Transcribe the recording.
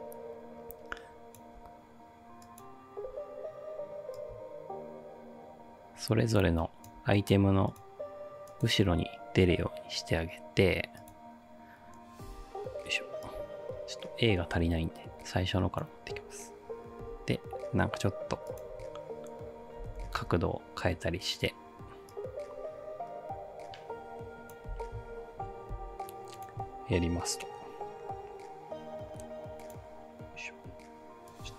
それぞれのアイテムの後ろに出るようにしてあげて、よいしょ。ちょっと A が足りないんで、最初のから持ってきます。で、なんかちょっと角度を変えたりして、やりますと。よいしょ。ちょ